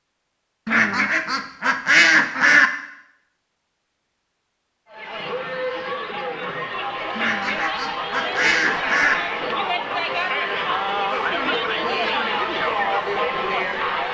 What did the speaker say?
(no speech)